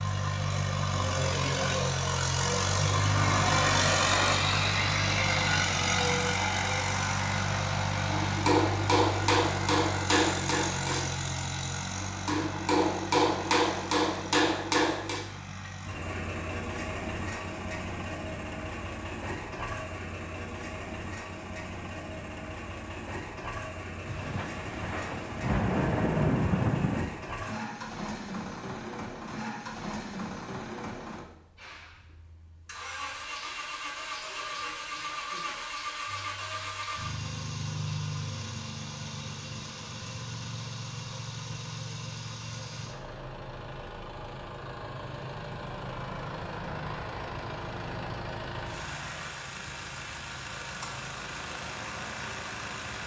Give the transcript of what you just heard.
(no speech)